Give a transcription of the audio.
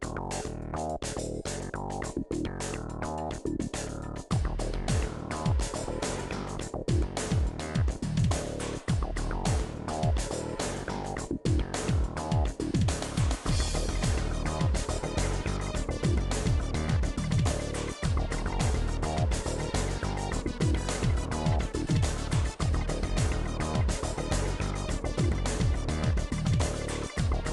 (no speech)